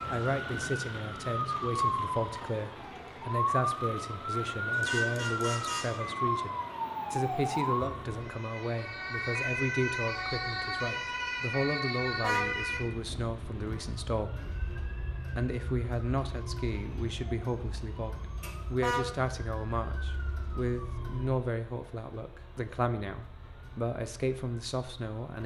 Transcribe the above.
Iraq been sitting in our tent, waiting for the fog to clear, an exasperating position as we are in the worms-crevassed region. It is a pity the luck doesn't come our way, because every detail of equipment is right. The whole of the lower valley is filled with snow from the recent storm, and if we had not had ski, we should be hopelessly bogged. We are just starting our march, with no very hopeful outlook. They're clammy now, but escape from the soft snow and